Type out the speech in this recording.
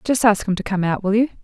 Just ask him to come out, will you?